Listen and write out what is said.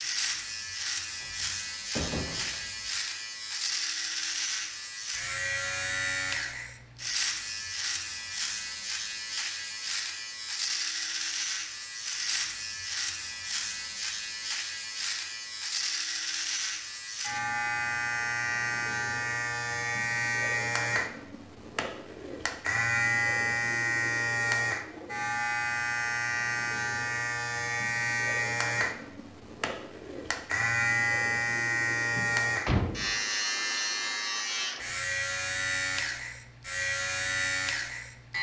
(no speech)